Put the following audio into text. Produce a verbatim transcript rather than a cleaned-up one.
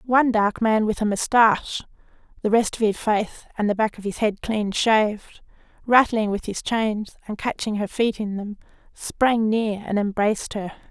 One dark man with a moustache, the rest of his face and the back of his head clean shaved, rattling with his chains and catching her feet in them, sprang near and embraced her.